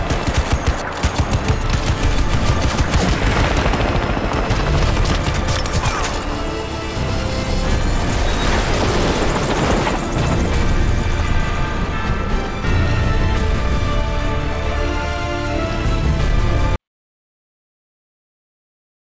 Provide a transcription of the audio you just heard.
(no speech)